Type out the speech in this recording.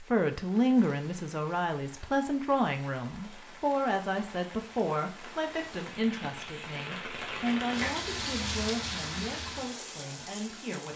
preferred to linger in Mrs. O'Reilly's pleasant drawing room, for, as I said before, my victim interested me, and I wanted to observe him more closely and hear what